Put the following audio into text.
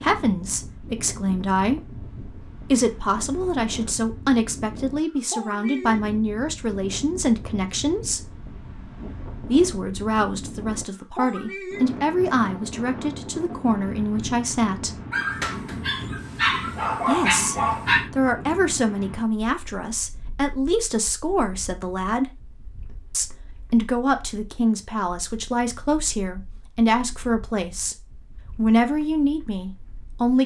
"Heavens!" exclaimed I. "Is it possible that I should so unexpectedly be surrounded by my nearest relations and connections?" These words roused the rest of the party, and every eye was directed to the corner in which I sat. "Yes, there are ever so many coming after us, at least a score," said the lad. "And go up to the king's palace, which lies close here, and ask for a place. Whenever you need me, only